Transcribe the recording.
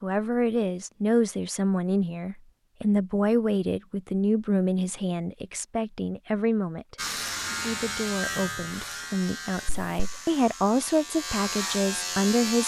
Whoever it is knows there's someone in here." And the boy waited with the new broom in his hand, expecting every moment to see the door opened from the outside. He had all sorts of packages under his